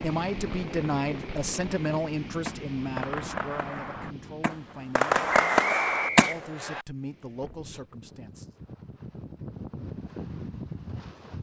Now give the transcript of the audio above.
Am I to be denied a sentimental interest in matters where I have a controlling financial interest, or alters it to meet the local circumstances?